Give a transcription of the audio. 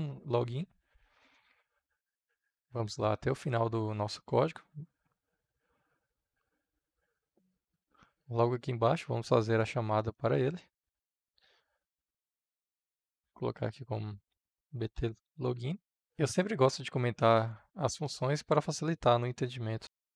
login. Vamos lá até o final do nosso código. Logo aqui embaixo, vamos fazer a chamada para ele. Vou colocar aqui como BT login. Eu sempre gosto de comentar as funções para facilitar no entendimento